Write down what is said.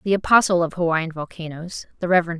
the apostle of Hawaiian volcanoes, the Reverend